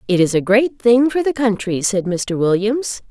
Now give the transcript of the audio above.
"It is a great thing for the country," said Mr. Williams.